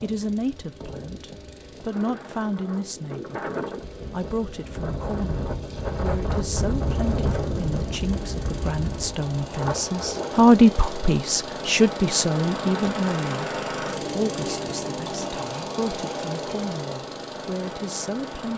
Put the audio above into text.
It is a native plant, but not found in this neighbourhood. I brought it from Cornwall, where it is so plentiful in the chinks of the granite stone fences. Hardy poppies should be sown even earlier. August is the best time. I brought it from Cornwall, where it is so plentiful